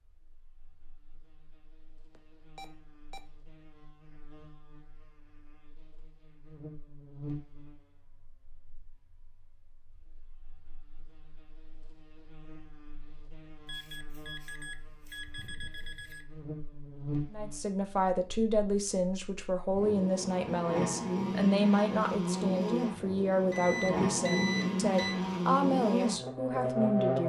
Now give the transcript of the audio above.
Nights signify the 2 deadly sins which were holy in this night Melius, and they might not withstand you, for ye are without deadly sin, said, Ah, Melius, who hath wounded you?